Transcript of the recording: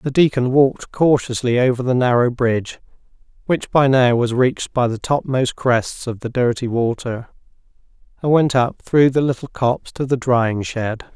The deacon walked cautiously over the narrow bridge, which by now was reached by the topmost crests of the dirty water, and went up through the little copse to the drying shed.